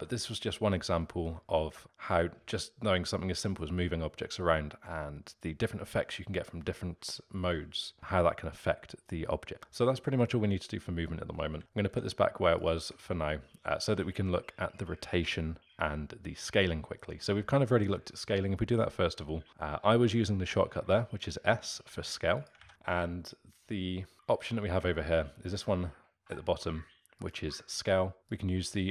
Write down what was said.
But this was just one example of how just knowing something as simple as moving objects around and the different effects you can get from different modes, how that can affect the object. So that's pretty much all we need to do for movement at the moment. I'm going to put this back where it was for now so that we can look at the rotation and the scaling quickly. So we've kind of already looked at scaling. If we do that first of all, I was using the shortcut there, which is S for scale. And the option that we have over here is this one at the bottom, which is scale. We can use the